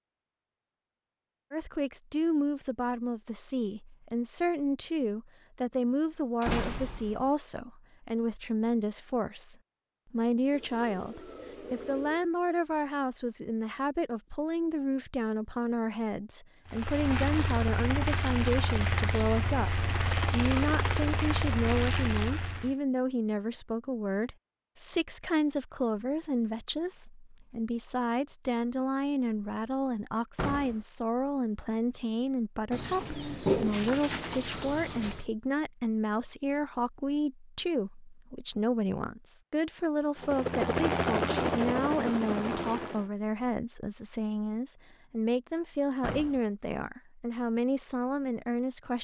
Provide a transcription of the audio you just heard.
Earthquakes do move the bottom of the sea, and certain, too, that they move the water of the sea also, and with tremendous force. My dear child, if the landlord of our house was in the habit of pulling the roof down upon our heads, and putting gunpowder under the foundations to blow us up, do you not think we should know what he means, even though he never spoke a word? 6 kinds of clovers and vetches, and besides dandelion and rattle and oxeye and sorrel and plantain and buttercup, and a little stitchwort and pignut and mouse ear hawkweed too, which nobody wants. Good for little folk that big folk should now and then talk over their heads, as the saying is, and make them feel how ignorant they are, and how many solemn and earnest questions